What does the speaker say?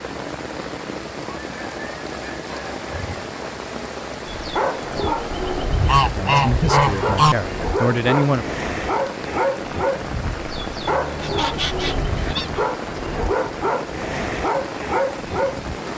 No history of that character, nor did anyone...